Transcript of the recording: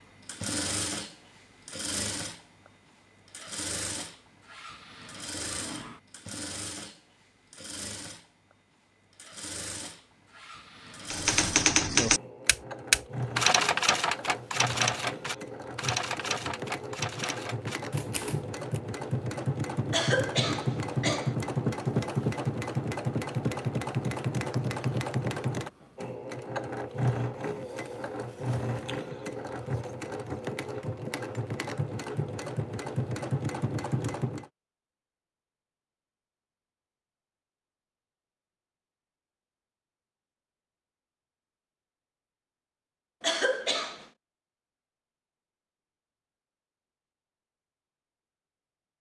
(no speech)